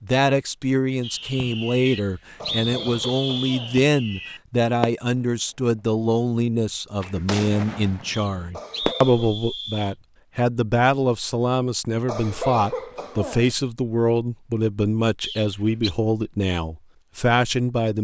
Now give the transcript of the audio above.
that experience came later, and it was only then that I understood the loneliness of the man in charge. Probable that had the Battle of Salamis never been fought, the face of the world would have been much as we behold it now, fashioned by the